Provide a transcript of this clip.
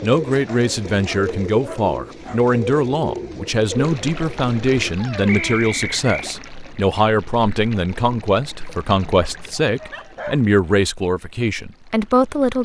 No great race adventure can go far, nor endure long, which has no deeper foundation than material success, no higher prompting than conquest for conquest's sake, and mere race glorification. And both the little